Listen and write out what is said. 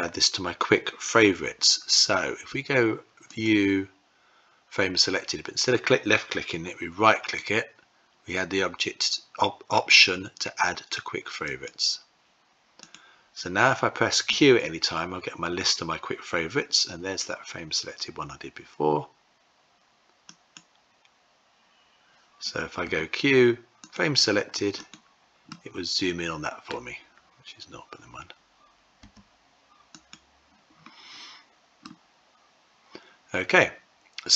add this to my quick favorites. So if we go view frame selected, but instead of left clicking it, we right click it, we add the object option to add to quick favorites. So now if I press Q at any time, I'll get my list of my quick favorites, and there's that frame selected one I did before. So if I go Q, frame selected, it will zoom in on that for me, which is not, but never mind. Okay.